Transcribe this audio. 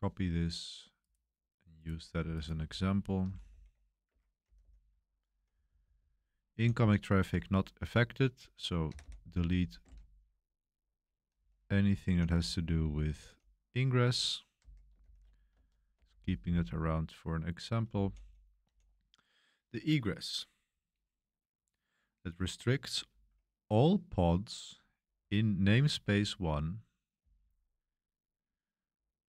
copy this and use that as an example. Incoming traffic not affected, so delete anything that has to do with ingress, keeping it around for an example. The egress, that restricts all pods in namespace 1